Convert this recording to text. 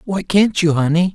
Why can't you, honey?